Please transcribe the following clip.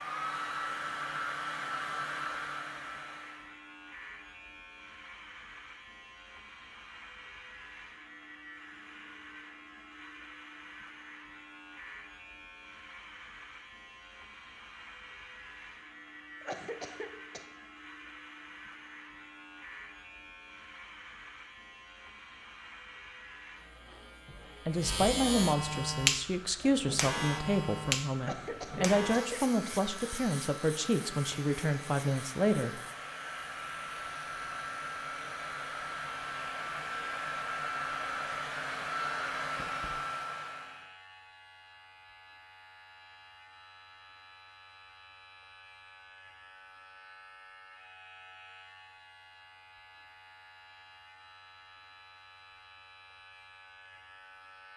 And despite my remonstrances, she excused herself from the table for a moment, and I judged from the flushed appearance of her cheeks when she returned 5 minutes later.